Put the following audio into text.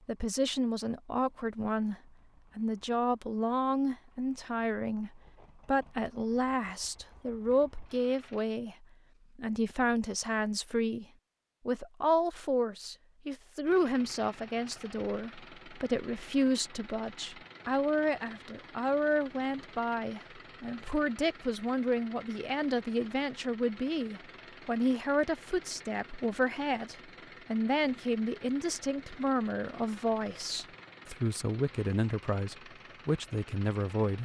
The position was an awkward one, and the job long and tiring, but at last the rope gave way, and he found his hands free. With all force he threw himself against the door, but it refused to budge. Hour after hour went by, and poor Dick was wondering what the end of the adventure would be, when he heard a footstep overhead, and then came the indistinct murmur of voice. Through so wicked an enterprise, which they can never avoid,